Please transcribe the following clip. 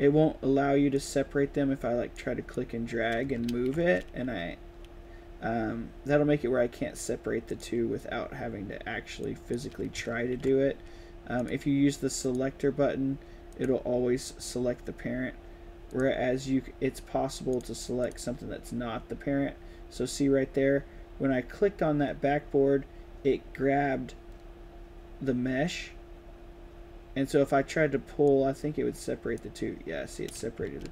it won't allow you to separate them if I like try to click and drag and move it, and that'll make it where I can't separate the two without having to actually physically try to do it. If you use the selector button, it'll always select the parent, whereas it's possible to select something that's not the parent. So see right there, when I clicked on that backboard, it grabbed the mesh, and so if I tried to pull, I think it would separate the two. Yeah, see, it separated the